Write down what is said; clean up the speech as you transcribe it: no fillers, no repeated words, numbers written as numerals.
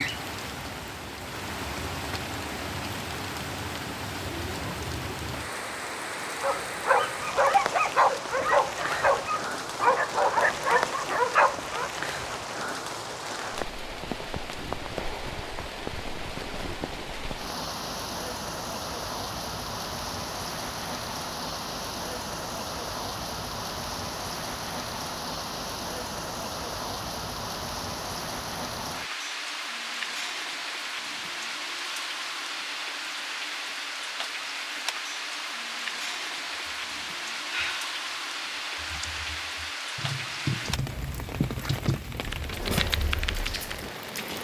(no speech)